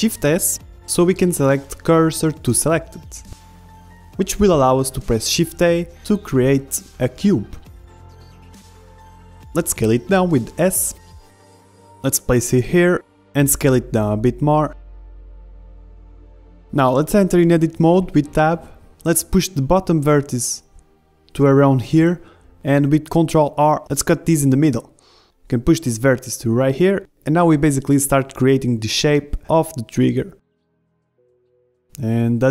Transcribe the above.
Shift S so we can select cursor to selected, which will allow us to press Shift A to create a cube. Let's scale it down with S. Let's place it here and scale it down a bit more. Now let's enter in edit mode with Tab. Let's push the bottom vertex to around here, and with Ctrl R, let's cut these in the middle. You can push this vertex to right here, and now we basically start creating the shape of the trigger. And that's